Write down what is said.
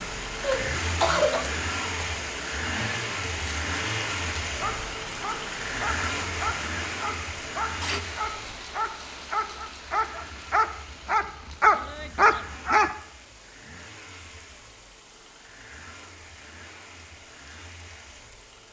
(no speech)